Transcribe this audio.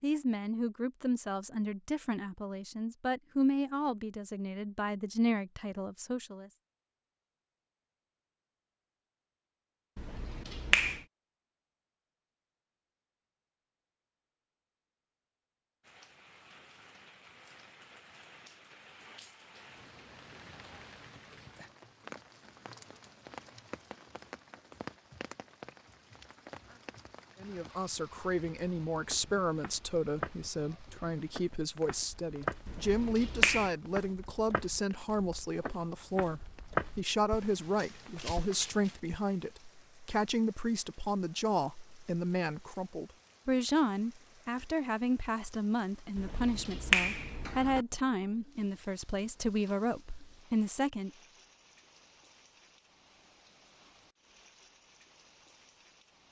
These men who group themselves under different appellations, but who may all be designated by the generic title of socialists. Any of us are craving any more experiments, Tota, he said, trying to keep his voice steady. Jim leaped aside, letting the club descend harmlessly upon the floor. He shot out his right, with all his strength behind it, catching the priest upon the jaw, and the man crumpled. Rajan, after having passed a month in the punishment cell, had had time, in the first place, to weave a rope. In the second,